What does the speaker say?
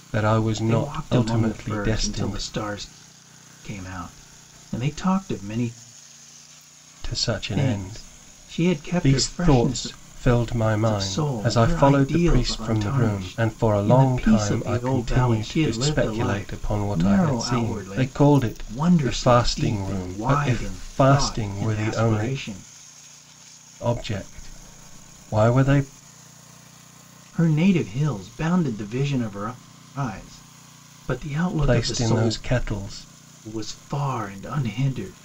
that I was not ultimately destined until the stars came out, and they talked of many to such an end. She had kept these thoughts filled my mind as I followed the priest from the room, and for a long time I continued to speculate upon what I had seen. They called it the fasting room, but if fasting were the only object, why were they? Her native hills bounded the vision of her eyes, but the outlook placed of the soul in those kettles was far and unhindered